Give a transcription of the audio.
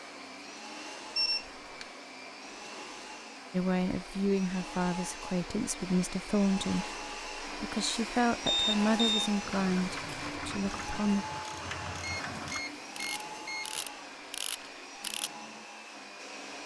a way of viewing her father's acquaintance with Mr. Thornton, because she felt that her mother was inclined to look upon the